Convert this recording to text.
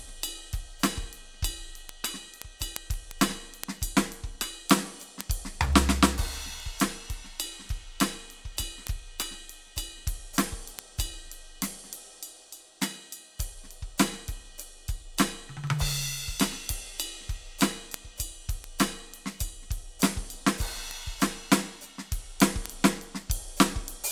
(no speech)